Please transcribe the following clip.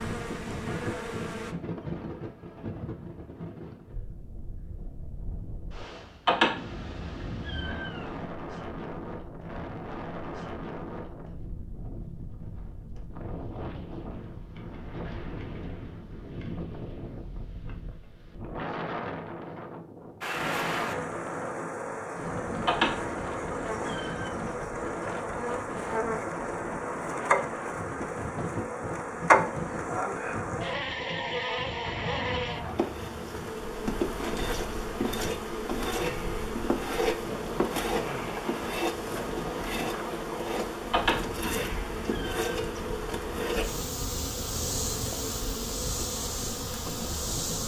(no speech)